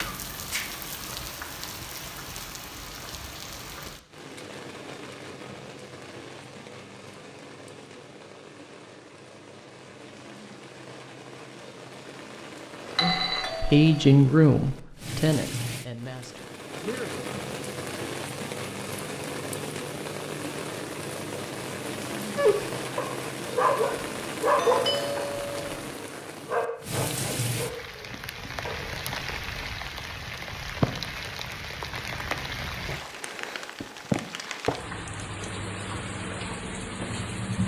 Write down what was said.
Aging room, tenant and master.